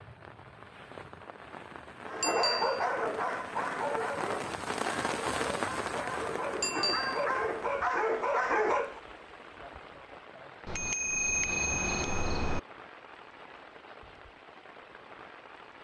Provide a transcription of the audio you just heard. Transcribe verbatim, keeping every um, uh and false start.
(no speech)